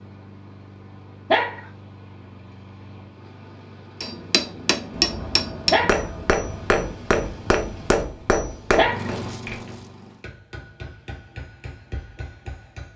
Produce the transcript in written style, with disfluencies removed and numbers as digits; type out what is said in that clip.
(no speech)